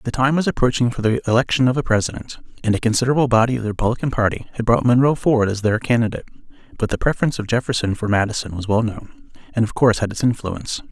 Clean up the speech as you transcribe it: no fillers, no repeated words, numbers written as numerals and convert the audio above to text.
The time was approaching for the election of a president, and a considerable body of the Republican Party had brought Monroe forward as their candidate, but the preference of Jefferson for Madison was well known, and of course had its influence.